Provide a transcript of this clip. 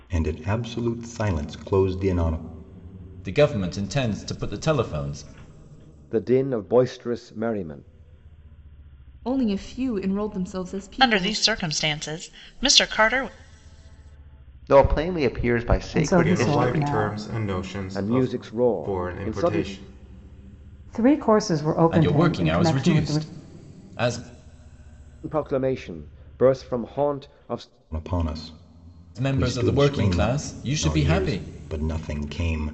and an absolute silence closed in on him. The government intends to put the telephones. The din of boisterous merriment. Only a few enrolled themselves as people. Under these circumstances, Mr. Carter, though it plainly appears by sacred Islamic terms and notions and music's roar for an importation. 3 courses were opened, and your working hours reduced. As proclamation burst from haunt of upon us. Members of the working class, you should be happy. But nothing came.